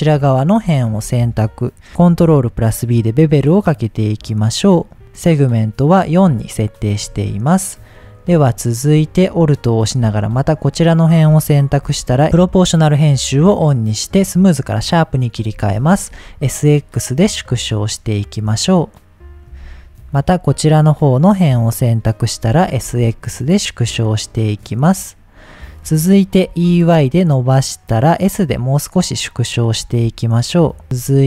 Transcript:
ら側の辺を選択。コントロールプラス B でベベルをかけていきましょう。セグメントは4に設定しています。では続いて Alt を押しながらまたこちらの辺を選択したらプロポーショナル編集をオンにしてスムーズからシャープに切り替えます。SX で縮小していきましょう。またこちらの方の辺を選択したら SX で縮小していきます。続いて EY で伸ばしたら S でもう少し縮小していきましょう。続